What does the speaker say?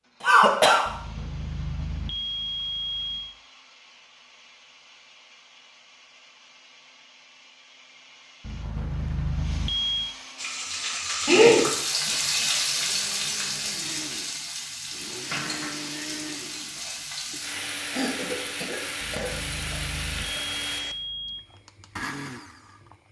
(no speech)